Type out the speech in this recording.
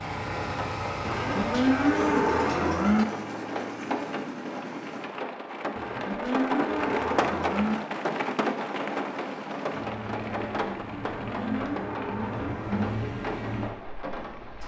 (no speech)